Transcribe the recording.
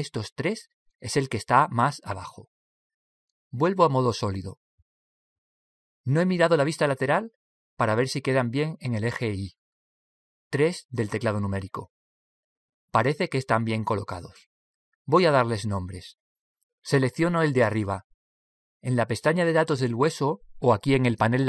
estos tres es el que está más abajo. Vuelvo a modo sólido. No he mirado la vista lateral para ver si quedan bien en el eje Y. 3 del teclado numérico. Parece que están bien colocados. Voy a darles nombres. Selecciono el de arriba. En la pestaña de datos del hueso o aquí en el panel